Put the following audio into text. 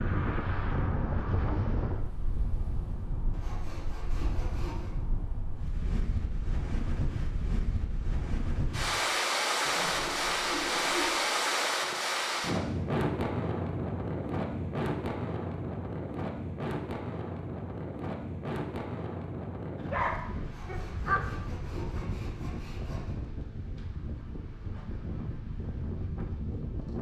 (no speech)